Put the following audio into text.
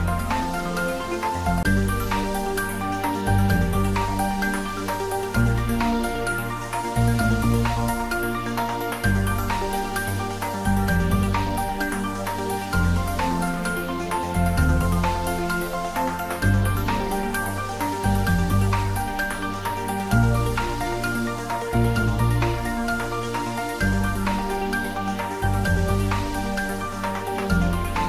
(no speech)